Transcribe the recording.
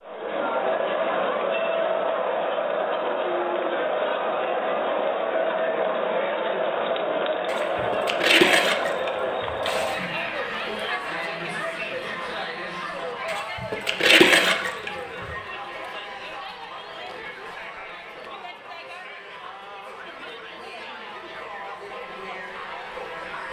(no speech)